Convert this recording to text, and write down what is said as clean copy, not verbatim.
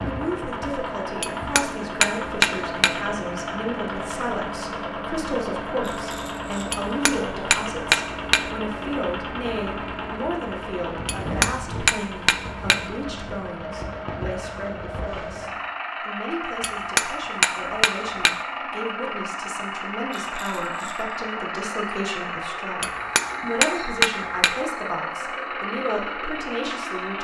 Remove with difficulty across these granite fissures and chasms mingled with silex, crystals of quartz, and alluvial deposits, on a field, nay, more than a field, a vast plain of bleached bones lay spread before us. In many places, depressions or elevation gave witness to some tremendous power affecting the dislocation of strata. In whatever position I placed the box, the needle pertinaciously returned